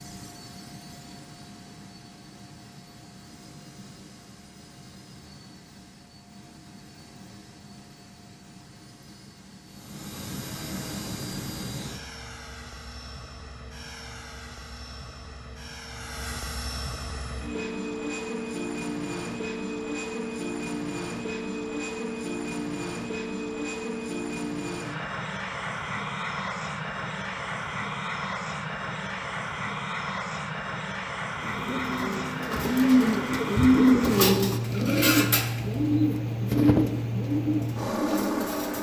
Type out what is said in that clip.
(no speech)